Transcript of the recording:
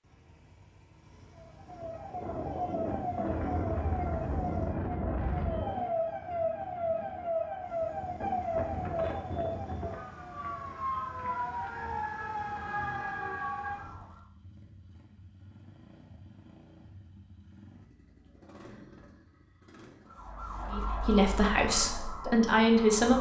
He left the house and ironed with some of